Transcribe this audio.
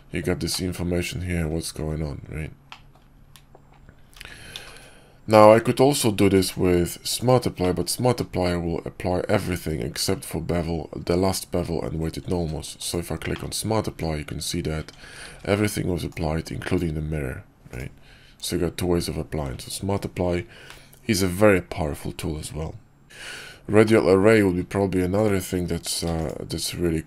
you got this information here, what's going on, right? Now I could also do this with Smartapply, but Smartapply will apply everything except for bevel, the last bevel and weighted normals. So if I click on Smartapply, you can see that everything was applied, including the mirror, right? So you got two ways of applying. So Smartapply is a very powerful tool as well. Radial array will be probably another thing that's really